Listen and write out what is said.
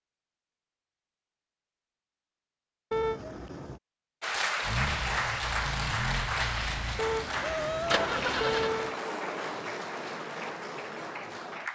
(no speech)